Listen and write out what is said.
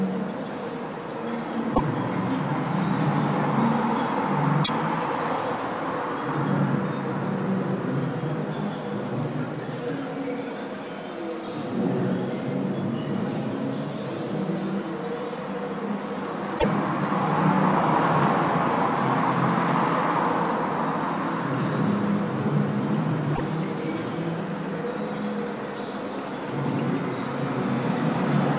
(no speech)